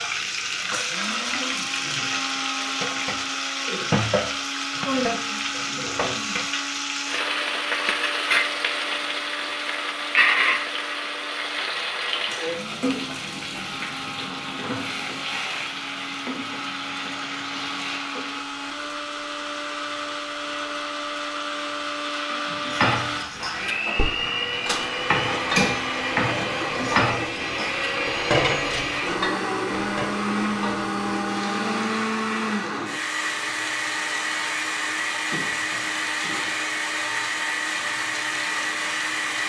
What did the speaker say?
(no speech)